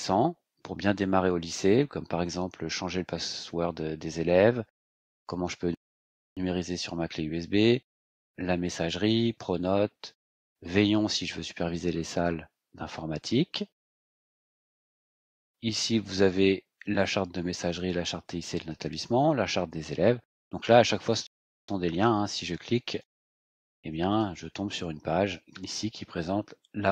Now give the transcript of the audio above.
pour bien démarrer au lycée, comme par exemple changer le password des élèves, comment je peux numériser sur ma clé USB, la messagerie, Pronote, Veillon si je veux superviser les salles d'informatique. Ici, vous avez la charte de messagerie, la charte TIC de l'établissement, la charte des élèves. Donc là, à chaque fois, ce sont des liens. Si je clique, eh bien, je tombe sur une page ici qui présente la